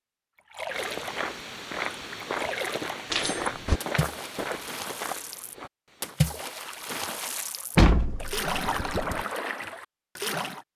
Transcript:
(no speech)